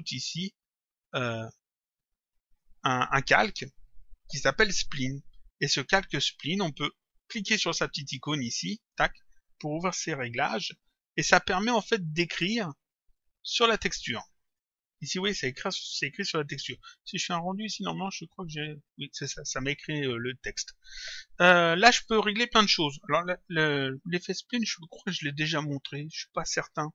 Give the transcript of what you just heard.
ici un calque qui s'appelle Spline. Et ce calque Spline, on peut cliquer sur sa petite icône ici, tac, pour ouvrir ses réglages. Et ça permet en fait d'écrire sur la texture. Ici, oui, c'est écrit sur la texture. Si je fais un rendu ici, normalement, je crois que j'ai... Oui, c'est ça, ça m'a écrit le texte. Là, je peux régler plein de choses. Alors, l'effet Spline, je crois que je l'ai déjà montré. Je suis pas certain.